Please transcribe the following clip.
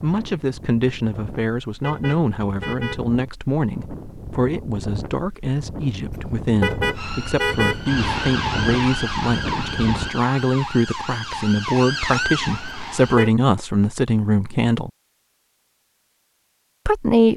Much of this condition of affairs was not known, however, until next morning, for it was as dark as Egypt within, except for a few faint rays of light which came straggling through the cracks in the board partition separating us from the sitting-room candle. "Pardon me,